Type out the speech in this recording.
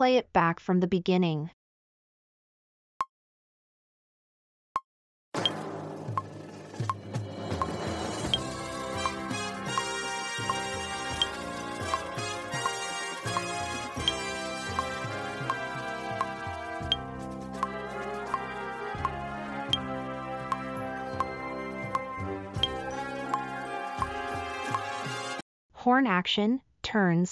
play it back from the beginning. Horn action, turns,